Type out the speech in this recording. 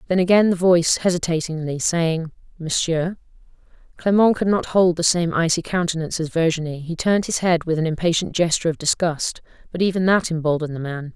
Then again the voice hesitatingly, saying, "Monsieur?" Clement could not hold the same icy countenance as Virginie. He turned his head with an impatient gesture of disgust, but even that emboldened the man.